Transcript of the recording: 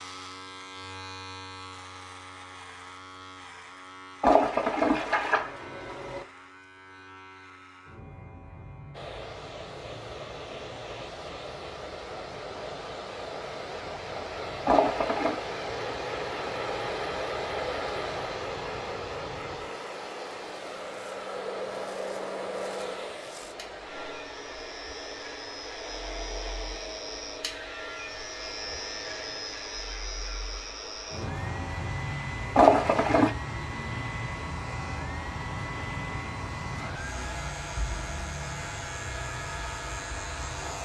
(no speech)